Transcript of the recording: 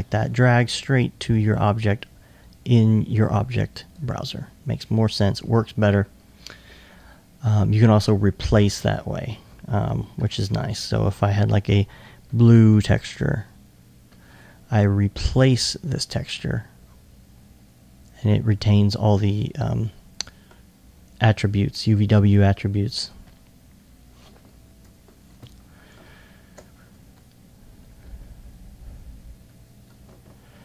that. Drag straight to your object in your object browser. Makes more sense, works better. You can also replace that way, which is nice. So if I had like a blue texture, I replace this texture and it retains all the attributes, UVW attributes.